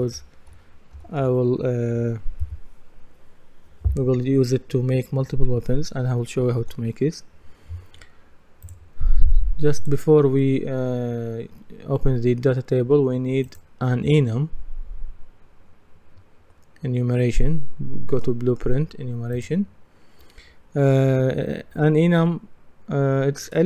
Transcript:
I will we will use it to make multiple weapons, and I will show you how to make it. Just before we open the data table, we need an enum enumeration. Go to blueprint enumeration. An enum, it's